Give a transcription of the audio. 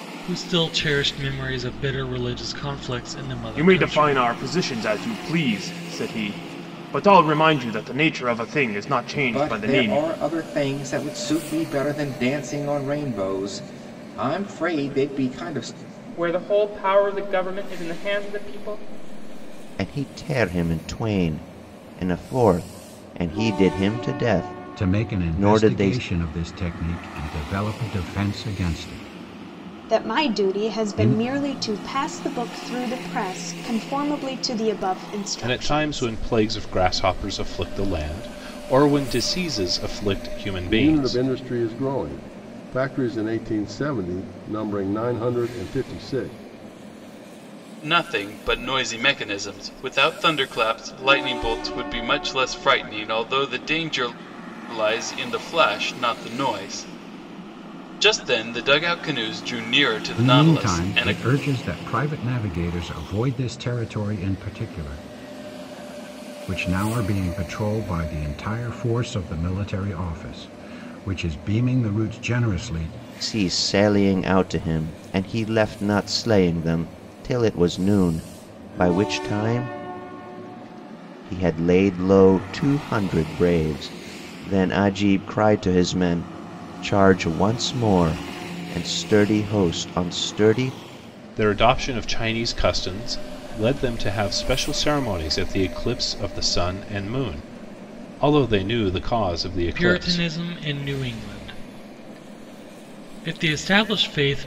who still cherished memories of bitter religious conflicts in the mother country. You may define our positions as you please, said he, but I'll remind you that the nature of a thing is not changed by the name. But there are other things that would suit me better than dancing on rainbows. I'm afraid they'd be kind of... Where the whole power of the government is in the hands of the people? And he'd tear him in twain, and a fourth, and he did him to death. To make an investigation of this technique and develop a defense against it. That my duty has been merely to pass the book through the press conformably to the above instructions. And at times when plagues of grasshoppers afflict the land, or when diseases afflict human beings. The unit of industry is growing. Factories in 1870 numbering 956. Nothing but noisy mechanisms. Without thunderclaps, lightning bolts would be much less frightening, although the danger lies in the flash, not the noise. Just then, the dugout canoes drew nearer to the Nautilus, and it urges that private navigators avoid this territory in particular, which now are being patrolled by the entire force of the military office, which is beaming the routes generously. Ceased sallying out to him, and he left not slaying them, till it was noon, by which time he had laid low 200 braves. Then Ajib cried to his men, charge once more, and sturdy host on sturdy. Their adoption of Chinese customs led them to have special ceremonies at the eclipse of the sun and moon, although they knew the cause of the eclipse. Puritanism in New England. If the established faith